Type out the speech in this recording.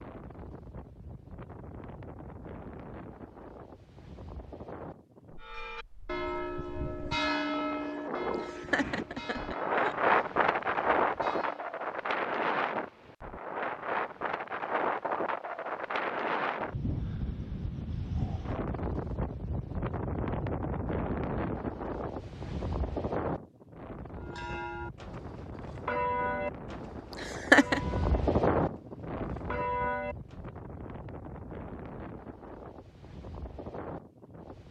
(no speech)